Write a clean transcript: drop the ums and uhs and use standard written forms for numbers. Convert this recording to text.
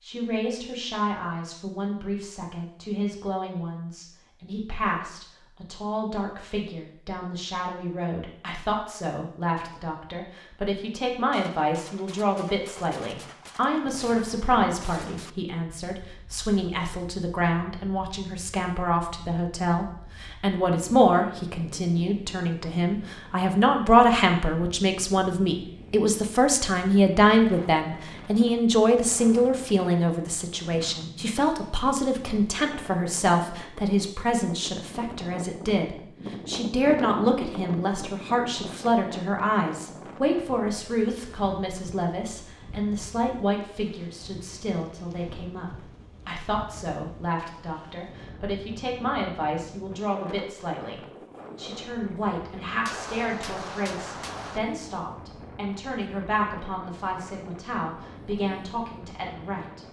She raised her shy eyes for one brief second to his glowing ones, and he passed, a tall, dark figure, down the shadowy road. "I thought so," laughed the doctor, "but if you take my advice, you will draw the bit slightly." "I am a sort of surprise party," he answered, swinging Ethel to the ground and watching her scamper off to the hotel. "And what is more," he continued, turning to him, "I have not brought a hamper, which makes one of me." It was the first time he had dined with them, and he enjoyed a singular feeling over the situation. She felt a positive contempt for herself that his presence should affect her as it did. She dared not look at him lest her heart should flutter to her eyes. "Wait for us, Ruth," called Mrs. Levice, and the slight white figure stood still till they came up. "I thought so," laughed the doctor, "but if you take my advice, you will draw the bit slightly." She turned white and half stared toward Grace, then stopped, and turning her back upon the Phi Sigma Tau, began talking to Ed Wright.